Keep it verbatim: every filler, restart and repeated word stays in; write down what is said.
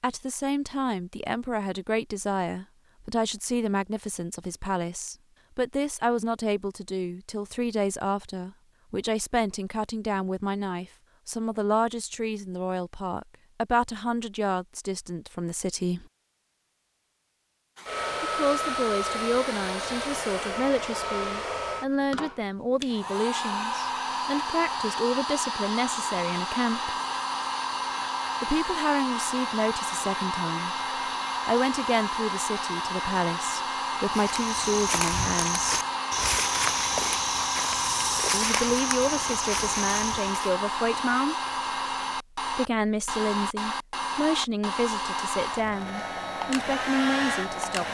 At the same time, the emperor had a great desire that I should see the magnificence of his palace. But this I was not able to do till three days after, which I spent in cutting down with my knife some of the largest trees in the royal park, about a hundred yards distant from the city. He caused the boys to be organised into a sort of military school, and learned with them all the evolutions, and practised all the discipline necessary in a camp. The people having received notice a second time, I went again through the city to the palace, with my two swords in my hands. "Do you believe you're the sister of this man, James Gilverthwaite, ma'am?" began Mister Lindsay, motioning the visitor to sit down, and beckoning Maisie to stop